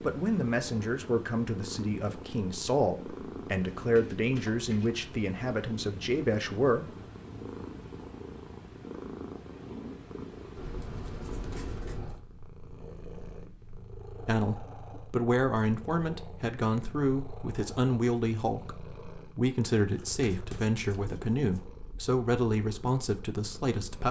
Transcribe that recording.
But when the messengers were come to the city of King Saul, and declared the dangers in which the inhabitants of Jabesh were, but where our informant had gone through with his unwieldy hulk, we considered it safe to venture with a canoe so readily responsive to the slightest